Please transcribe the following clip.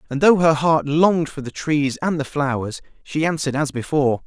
And though her heart longed for the trees and the flowers, she answered as before,